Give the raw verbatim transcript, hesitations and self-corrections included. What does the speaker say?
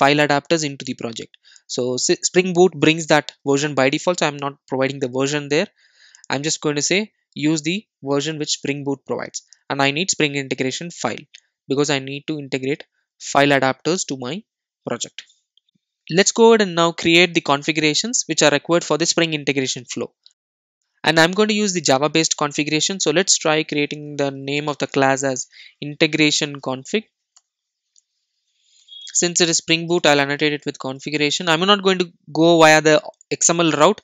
file adapters into the project. So Spring Boot brings that version by default, so I'm not providing the version there. I'm just going to say use the version which Spring Boot provides, and I need Spring integration file because I need to integrate file adapters to my project. Let's go ahead and now create the configurations which are required for the Spring integration flow. And I'm going to use the Java based configuration. So let's try creating the name of the class as integration config. Since it is Spring Boot, I'll annotate it with configuration. I'm not going to go via the X M L route.